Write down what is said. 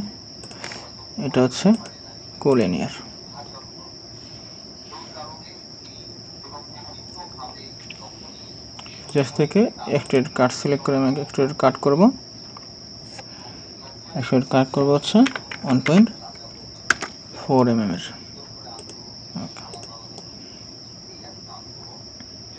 এটা হচ্ছে collinear. Just থেকে এক্সট্রুড কাট সিলেক্ট করে আমি এক্সট্রুড কাট করব। এক্সট্রুড কাট করব হচ্ছে 1.4 mm এর।